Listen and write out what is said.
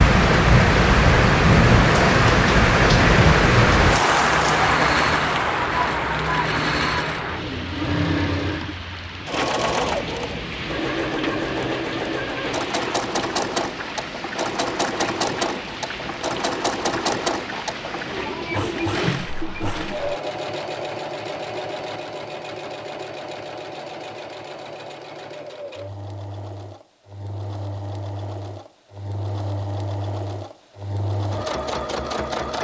(no speech)